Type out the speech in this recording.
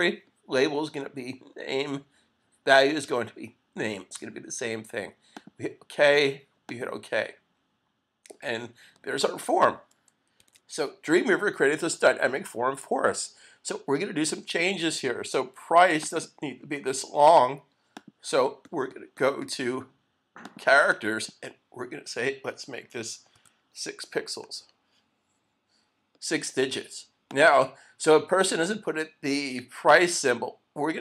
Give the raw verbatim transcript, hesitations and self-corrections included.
label is going to be name, value is going to be name. It's going to be the same thing. We hit OK, we hit OK. And there's our form. So Dreamweaver created this dynamic form for us. So we're going to do some changes here. So price doesn't need to be this long. So we're going to go to characters and we're going to say, let's make this six pixels, six digits. Now, so a person doesn't put it the price symbol. We're going